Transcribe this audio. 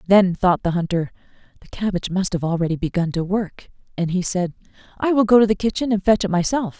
Then thought the hunter, "The cabbage must have already begun to work," and he said, "I will go to the kitchen and fetch it myself."